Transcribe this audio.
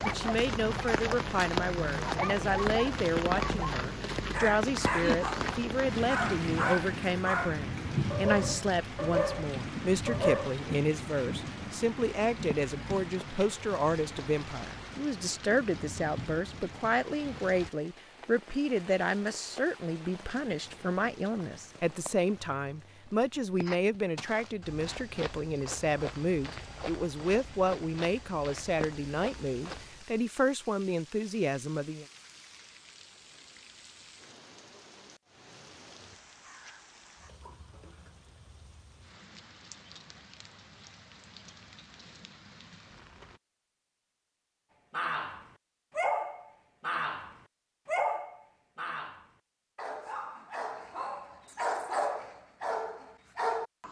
But she made no further reply to my words, and as I lay there watching her, drowsy spirit, fever had left in me, overcame my brain, and I slept once more. Mr. Kipling, in his verse, simply acted as a gorgeous poster artist of empire. He was disturbed at this outburst, but quietly and gravely repeated that I must certainly be punished for my illness. At the same time, much as we may have been attracted to Mr. Kipling in his Sabbath mood, it was with what we may call a Saturday night mood that he first won the enthusiasm of the